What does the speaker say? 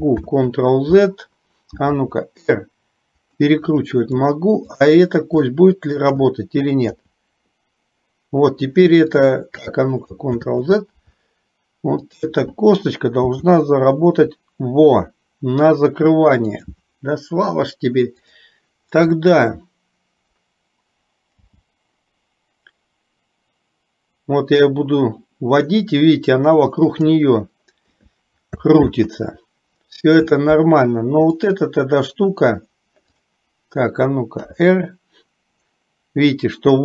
Ctrl-Z. А ну-ка, R. Перекручивать могу, а эта кость будет ли работать или нет. Вот, теперь это, так, а ну-ка, Ctrl-Z. Вот эта косточка должна заработать на закрывание. Да слава ж тебе. Тогда вот я буду вводить, и видите, она вокруг нее крутится. Все это нормально. Но вот эта тогда штука. Так, а ну-ка, R. Видите, что